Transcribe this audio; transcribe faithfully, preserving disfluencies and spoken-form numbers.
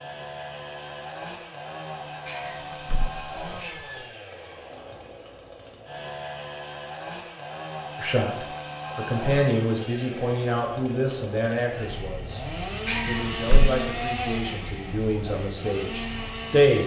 Shot. Her companion was busy pointing out who this and that actress was, giving no light appreciation to the doings on the stage. Dave,